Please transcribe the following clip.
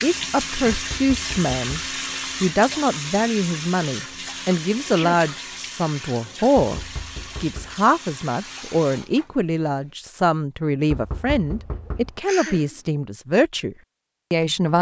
If a profuse man who does not value his money and gives a large sum to a whore gives half as much or an equally large sum to relieve a friend, it cannot be esteemed as virtue.